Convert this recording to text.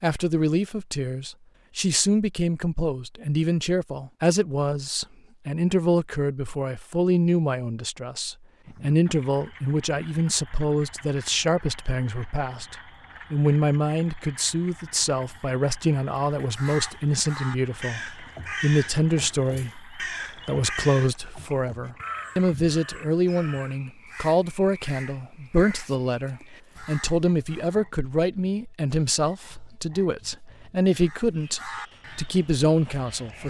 After the relief of tears, she soon became composed and even cheerful. As it was, an interval occurred before I fully knew my own distress, an interval in which I even supposed that its sharpest pangs were past, and when my mind could soothe itself by resting on all that was most innocent and beautiful, in the tender story that was closed forever. A visit early one morning, called for a candle, burnt the letter, and told him if he ever could write me and himself, to do it, and if he couldn't, to keep his own counsel, for